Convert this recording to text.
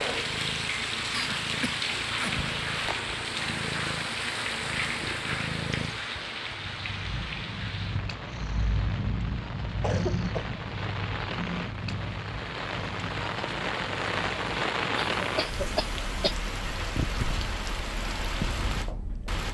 (no speech)